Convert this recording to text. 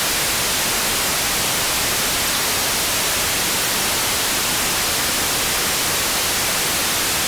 (no speech)